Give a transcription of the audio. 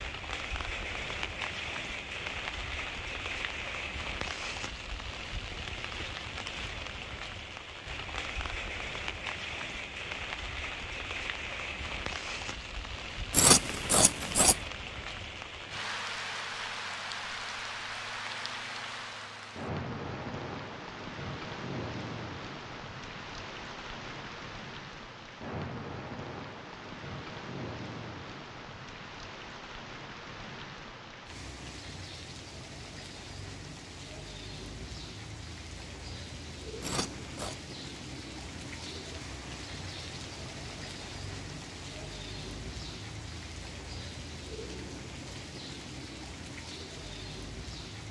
(no speech)